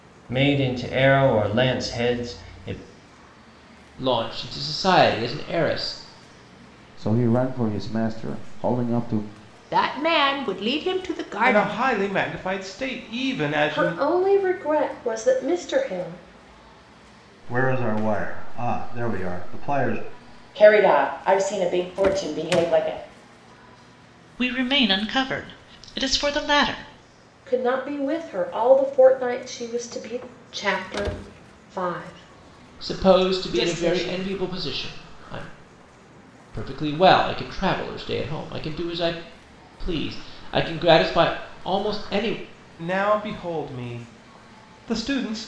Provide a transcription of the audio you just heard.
made into arrow or lance heads, it launched into society as an heiress. So he ran for his master, holding up to that man would lead him to the garden. In a highly magnified state, even as her only regret was that Mr. Hill. Where is our wire? Ah, there we are. The pliers. Carried off. I've seen a big fortune behave like a... We remain uncovered. It is for the latter. Could not be with her all the fortnight she was to be. Chapter 5. Supposed to be in a very enviable position. I'm perfectly well. I can travel or stay at home. I can do as I please. I can gratify almost any... Now behold me. The students